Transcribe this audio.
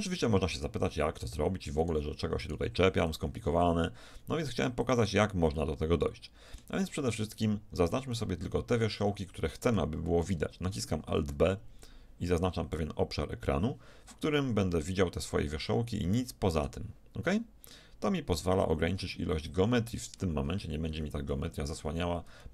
Oczywiście można się zapytać, jak to zrobić i w ogóle, że czego się tutaj czepiam, skomplikowane. No więc chciałem pokazać, jak można do tego dojść. A więc przede wszystkim zaznaczmy sobie tylko te wierzchołki, które chcemy, aby było widać. Naciskam Alt-B i zaznaczam pewien obszar ekranu, w którym będę widział te swoje wierzchołki i nic poza tym. Ok? To mi pozwala ograniczyć ilość geometrii. W tym momencie nie będzie mi ta geometria zasłaniała